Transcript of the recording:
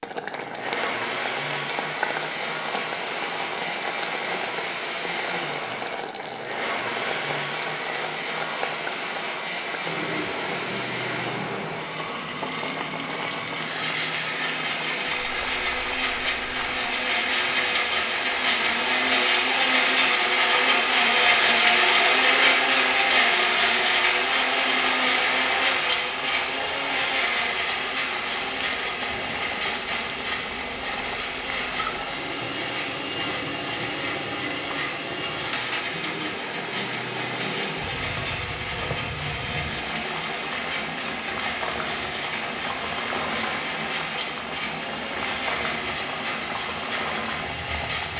(no speech)